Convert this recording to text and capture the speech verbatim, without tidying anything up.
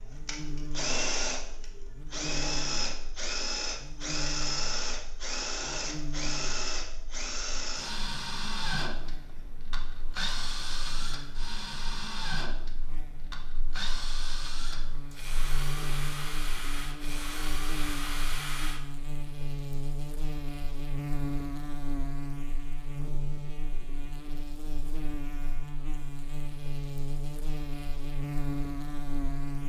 (no speech)